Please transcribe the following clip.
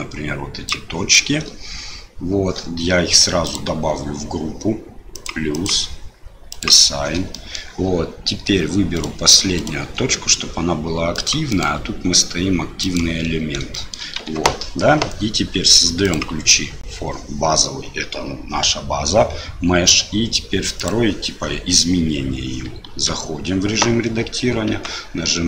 например, вот эти точки. Вот, я их сразу добавлю в группу, плюс, assign. Вот, теперь выберу последнюю точку, чтобы она была активна, а тут мы стоим активный элемент. Вот, да, и теперь создаем ключи for базовый, это наша база, mesh, и теперь второе, типа изменение им. Заходим в режим редактирования, нажимаем